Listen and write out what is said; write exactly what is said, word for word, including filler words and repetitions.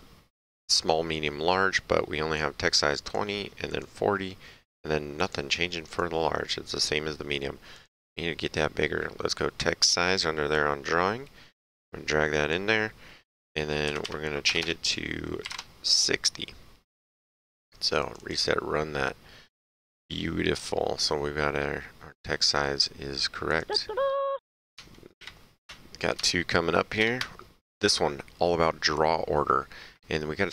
small, medium, large, but we only have text size twenty and then forty, and then nothing changing for the large. It's the same as the medium. We need to get that bigger. Let's go text size under there on drawing. I'm going to drag that in there, and then we're going to change it to sixty. So reset, run that. Beautiful. So we've got our, our text size is correct. Got two coming up here. This one all about draw order, and we got to